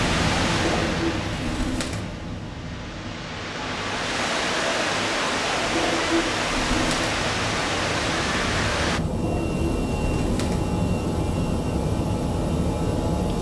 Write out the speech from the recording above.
(no speech)